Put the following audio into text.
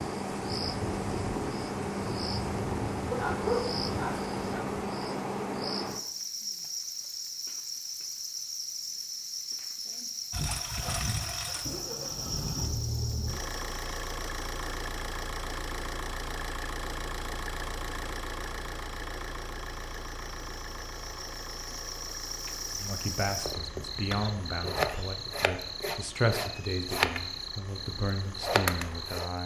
Lucky bastard was beyond bounds for what distressed at the day's beginning, and looked the burn of steam with their eyes.